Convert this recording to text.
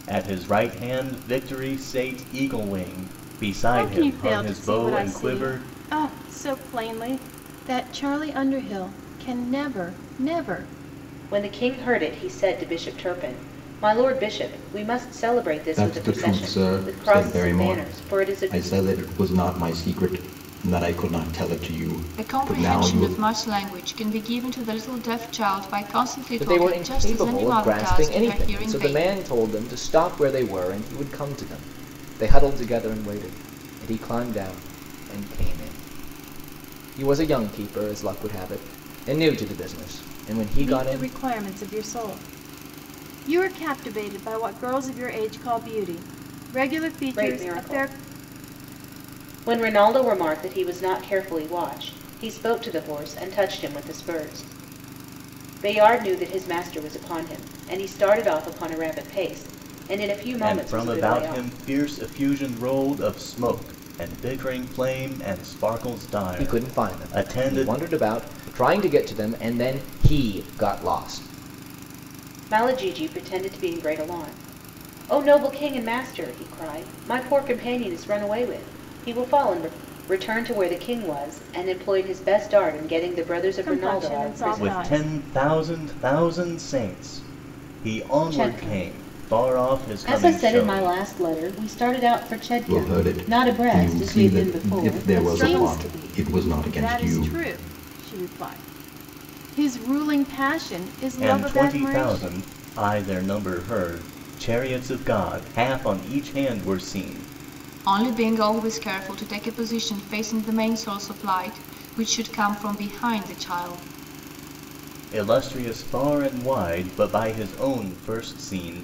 At his right hand, victory sate Eagle Wing. Beside him hung his bow and quiver. Ah, so plainly. That Charlie Underhill can never, never. When the king heard it, he said to Bishop Turpin, "My lord bishop, we must celebrate this with a procession, with crosses and banners, for it is a..." I said that it was not my secret, and that I could not tell it to you. A comprehension of much language can be given to the little deaf child by constantly talking just as any mother does to her hearing baby. So the man told them to stop where they were, and he would come to them. They huddled together and waited, and he climbed down and came in. He was a young keeper, as luck would have it, and new to the business, and when he got in... the requirements of your soul. You are captivated by what girls of your age call beauty. Regular features, a fair... When Rinaldo remarked that he was not carefully watched, he spoke to the horse and touched him with the spurs. Bayard knew that his master was upon him, and he started off upon a rapid pace, and in a few moments was a good way off. And from about him fierce effusion rolled of smoke, and bickering flame, and sparkles dire. He couldn't find them. He wandered about, trying to get to them, and then he got lost. Malagigi pretended to be in great alarm. "O noble king and master," he cried, "my poor companion is run away with. He will fall and return to where the king was, and employed his best art in getting the brothers of Rinaldo out of prison." With 10,000 saints, he onward came, far off his coming. As I said in my last letter, we started out for Chedka, not abreast as we had been before. If there was a plot, it was not against you. That is true, she replied. His ruling passion is love of admiration. And 20,000, I their number heard, chariots of God, half on each hand were seen. Only being always careful to take a position facing the main source of light, which should come from behind the child. Illustrious far and wide, but by his own first seen,